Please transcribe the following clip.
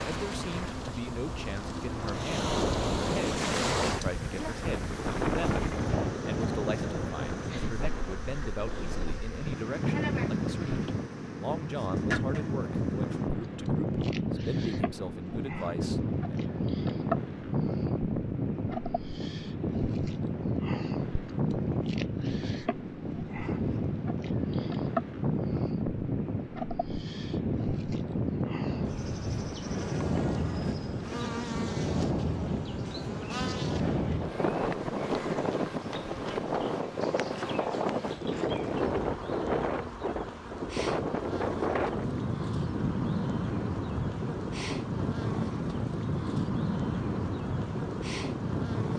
as there seemed to be no chance of getting her hands on her head. She tried to get her head completely back, and was delighted to find that her neck would bend about easily in any direction, like a stream. Long John was hard at work, going from group to group, spending himself in good advice.